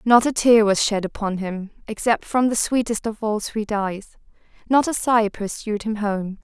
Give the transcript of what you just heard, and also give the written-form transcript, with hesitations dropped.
Not a tear was shed upon him, except from the sweetest of all sweet eyes. Not a sigh pursued him home,